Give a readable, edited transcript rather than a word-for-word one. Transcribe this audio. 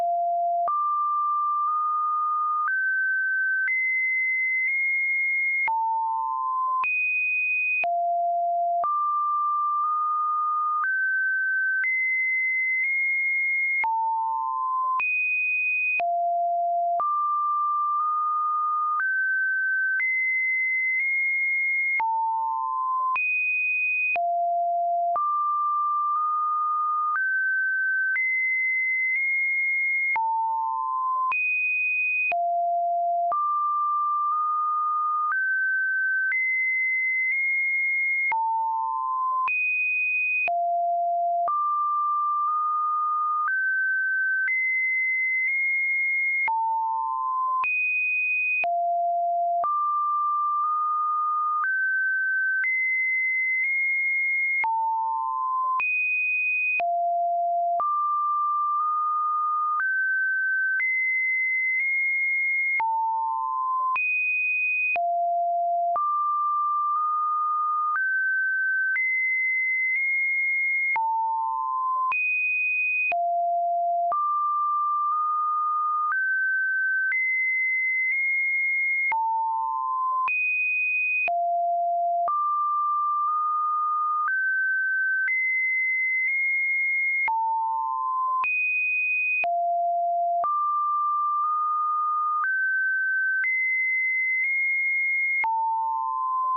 (no speech)